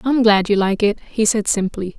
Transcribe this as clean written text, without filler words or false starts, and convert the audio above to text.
"I'm glad you like it," he said simply.